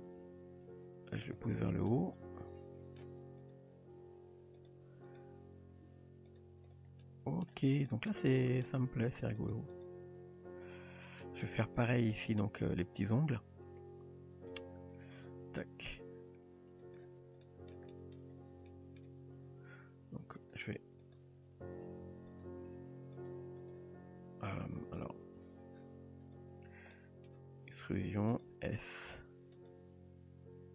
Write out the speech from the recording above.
Là, je le pousse vers le haut. Ok, donc là ça me plaît, c'est rigolo. Je vais faire pareil ici, donc les petits ongles. Tac. Donc je vais... alors... Extrusion S.